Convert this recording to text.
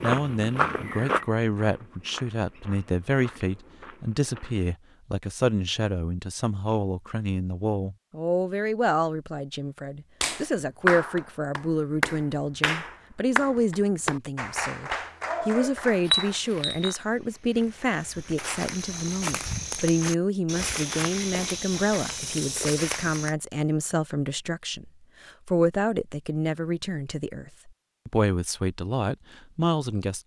Now and then a great grey rat would shoot out beneath their very feet and disappear like a sudden shadow into some hole or cranny in the wall. "Oh, very well," replied Jimfred. "This is a queer freak for our Boolaroo to indulge in, but he's always doing something absurd." He was afraid, to be sure, and his heart was beating fast with the excitement of the moment. But he knew he must regain the magic umbrella if he would save his comrades and himself from destruction, for without it they could never return to the earth. The boy with sweet delight, Miles and Gaston